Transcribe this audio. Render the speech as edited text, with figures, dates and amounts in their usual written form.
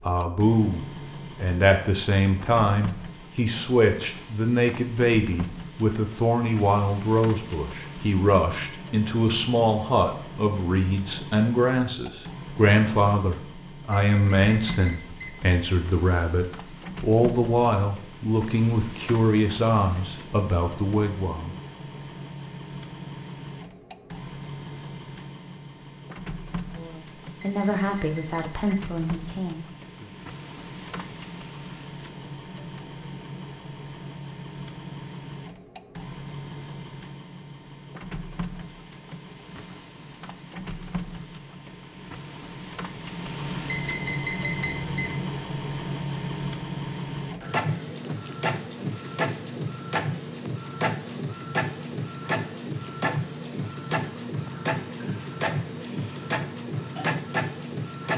Abu, and at the same time he switched the naked baby with a thorny wild rose bush. He rushed into a small hut of reeds and grasses. "Grandfather, I am Manstin," answered the rabbit, all the while looking with curious eyes about the wigwam. And never happy without a pencil in his hand.